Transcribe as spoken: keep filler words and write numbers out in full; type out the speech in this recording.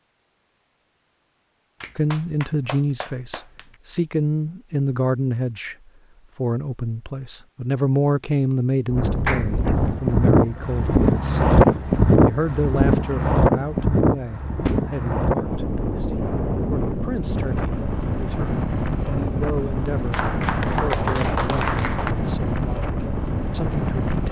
into Jeannie's face, seeking in the garden hedge for an open place. But never more came the maidens to play from the merry cold fields. He heard their laughter far out and away. Heavy heart paced he, for no prince Turkey will return, and he'd go endeavor closer at the left, so like something to a